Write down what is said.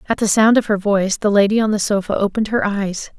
At the sound of her voice, the lady on the sofa opened her eyes.